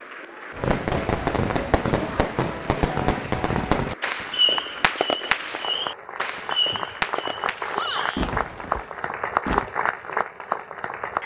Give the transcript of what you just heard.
(no speech)